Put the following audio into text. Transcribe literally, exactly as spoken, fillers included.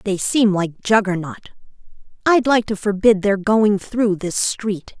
They seem like Juggernaut. I'd like to forbid their going through this street.